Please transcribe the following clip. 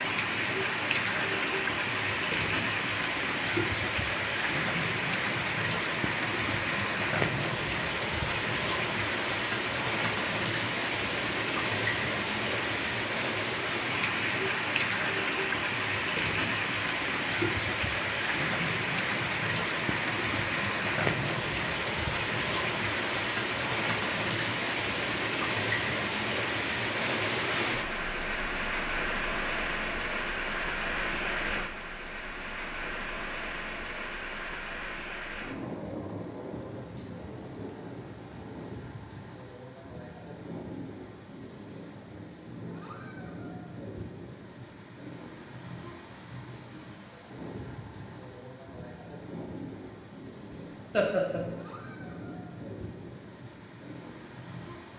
(no speech)